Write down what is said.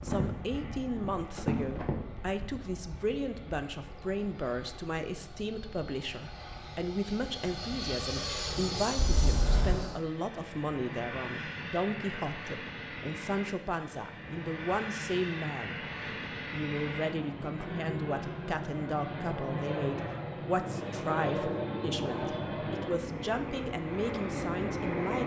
Some 18 months ago, I took this brilliant bunch of brain burrs to my esteemed publisher, and with much enthusiasm invited him to spend a lot of money thereon Don Quixote and Sancho Panza in the one same man. You will readily comprehend what a cat and dog couple they made, what strife it was jumping and making signs in my